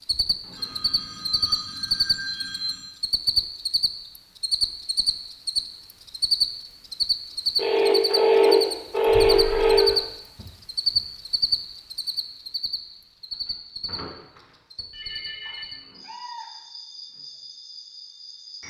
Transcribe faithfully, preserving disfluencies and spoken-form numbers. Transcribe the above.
(no speech)